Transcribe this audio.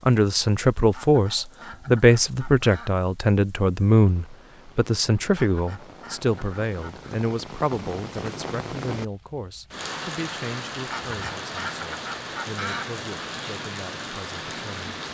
Under the centripetal force, the base of the projectile tended toward the moon, but the centrifugal still prevailed, and it was probable that its rectilineal course could be changed to a curve of some sort, the nature of which spoke in that present determined.